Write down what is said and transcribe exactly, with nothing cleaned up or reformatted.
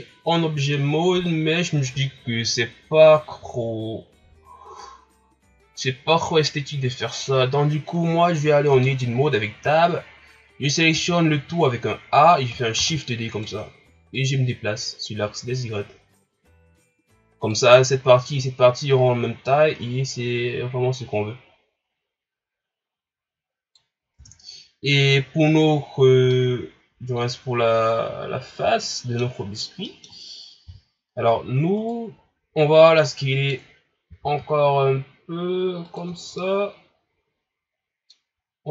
en objet mode, mais je me dis que c'est pas trop... C'est pas trop esthétique de faire ça. Donc du coup, moi, je vais aller en Edit Mode avec Tab. Je sélectionne le tout avec un A et je fais un Shift D comme ça. Et je me déplace sur l'axe des Y. Comme ça, cette partie et cette partie auront la même taille et c'est vraiment ce qu'on veut. Et pour notre, euh, du reste pour la, la face de notre biscuit, alors nous, on va la scaler encore un peu comme ça.